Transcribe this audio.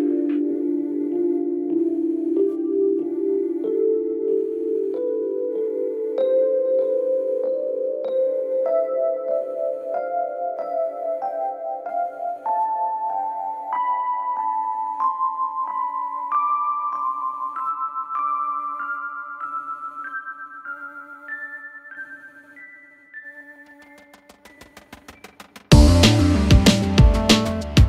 (no speech)